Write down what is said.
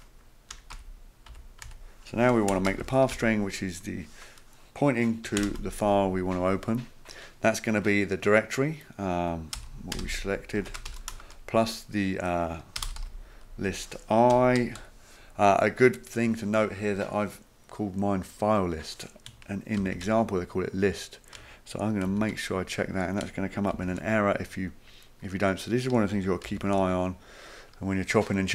So now we want to make the path string, which is the pointing to the file we want to open. That's going to be the directory, what we selected, plus the list I. A good thing to note here that I've called mine file list, and in the example they call it list. So I'm going to make sure I check that, and that's going to come up in an error if you don't. So this is one of the things you've got to keep an eye on, and when you're chopping and